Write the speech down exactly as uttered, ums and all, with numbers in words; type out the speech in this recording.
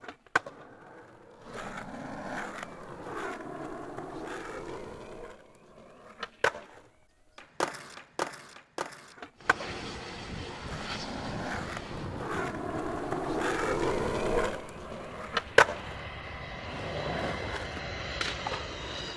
(no speech)